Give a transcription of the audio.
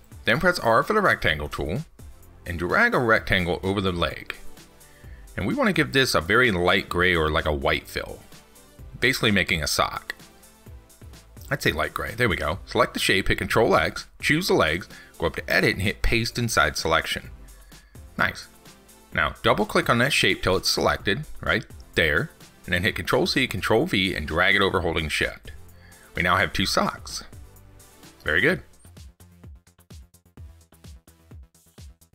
Then press R for the rectangle tool and drag a rectangle over the leg. And we want to give this a very light gray or like a white fill, basically making a sock. I'd say light gray. There we go. Select the shape, hit Ctrl X, choose the legs, go up to Edit and hit Paste Inside Selection. Nice. Now double click on that shape till it's selected, right there, and then hit Ctrl C, Ctrl V and drag it over holding Shift. We now have 2 socks. Very good.